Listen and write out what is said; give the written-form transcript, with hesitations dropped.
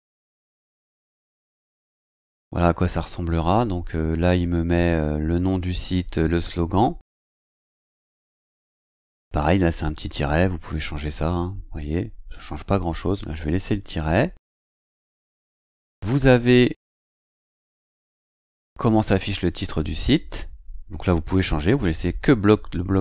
Voilà à quoi ça ressemblera. Donc là, il me met le nom du site, le slogan. Pareil, là c'est un petit tiret, vous pouvez changer ça, hein. Vous voyez, ça change pas grand chose. Là, je vais laisser le tiret. Vous avez comment s'affiche le titre du site. Donc là, vous pouvez changer, vous laissez que le bloc